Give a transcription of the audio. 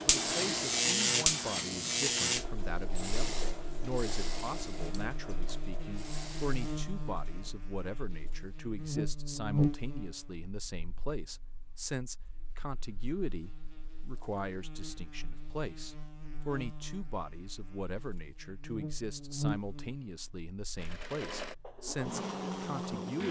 The face of any one body is different from that of any other, nor is it possible, naturally speaking, for any two bodies of whatever nature to exist simultaneously in the same place, since contiguity requires distinction of place. For any two bodies of whatever nature to exist simultaneously in the same place, since contiguity